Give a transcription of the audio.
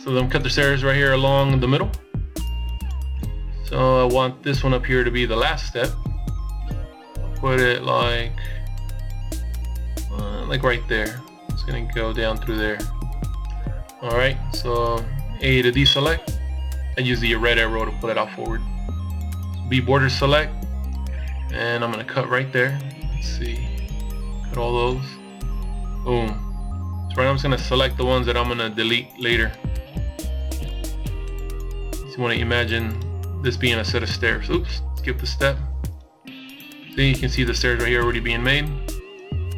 So then cut the stairs right here along the middle. So I want this one up here to be the last step. Put it like right there. It's gonna go down through there. Alright, so A to deselect. I use the red arrow to pull it out forward. B border select, and I'm gonna cut right there. Let's see, cut all those. Boom. So right now I'm just gonna select the ones that I'm gonna delete later. So you want to imagine this being a set of stairs. Oops, skip the step. See, you can see the stairs right here already being made.